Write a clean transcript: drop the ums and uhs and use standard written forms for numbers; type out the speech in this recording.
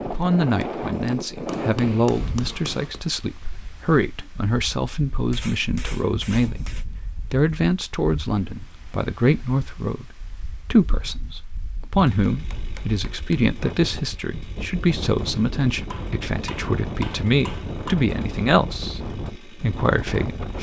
Upon the night when Nancy, having lulled Mr. Sikes to sleep, hurried on her self-imposed mission to Rose Maylie, there advanced towards London, by the Great North Road, two persons, upon whom it is expedient that this history should bestow some attention. "Advantage would it be to me to be anything else?" inquired Fagin.